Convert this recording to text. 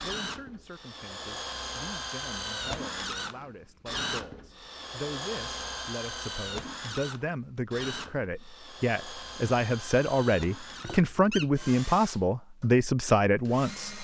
Though in certain circumstances, these gentlemen bellow their loudest like bulls. Though this, let us suppose, does them the greatest credit, yet, as I have said already, confronted with the impossible, they subside at once.